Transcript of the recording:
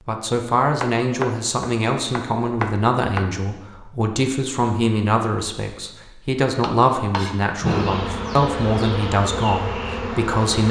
But so far as an angel has something else in common with another angel, or differs from him in other respects, he does not love him with natural love, more than he does God, because he